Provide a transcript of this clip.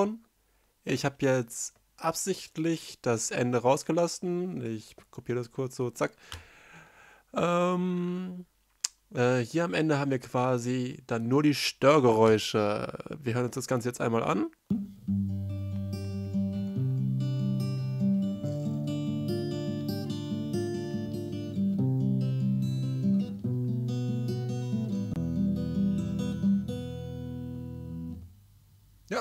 Ich habe jetzt absichtlich das Ende rausgelassen. Ich kopiere das kurz so, zack. Hier am Ende haben wir quasi dann nur die Störgeräusche. Wir hören uns das Ganze jetzt einmal an.